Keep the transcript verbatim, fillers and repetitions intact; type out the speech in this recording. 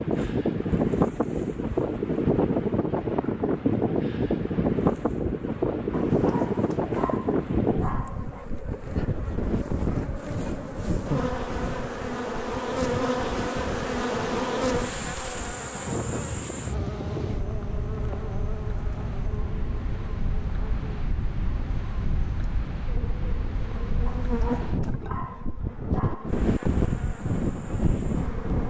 (no speech)